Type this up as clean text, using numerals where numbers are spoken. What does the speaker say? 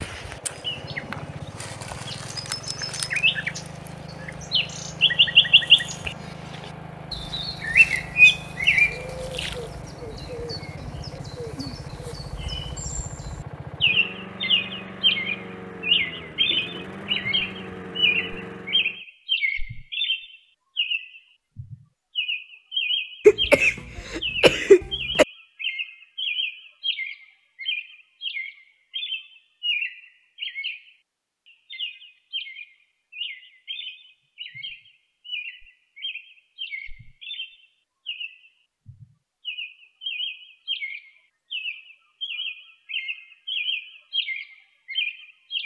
(no speech)